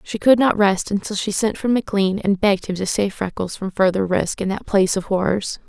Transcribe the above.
She could not rest until she sent for McLean and begged him to save Freckles from further risk in that place of horrors.